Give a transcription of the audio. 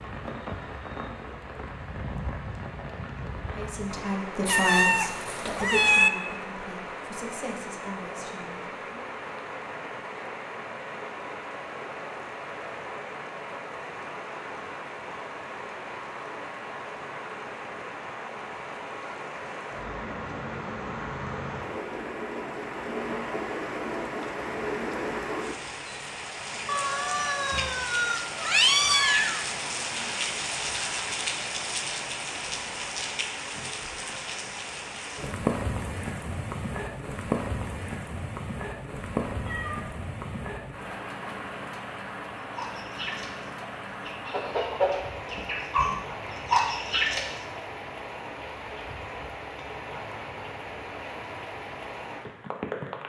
Racing time the trials, but the victory will be complete, for success is always true.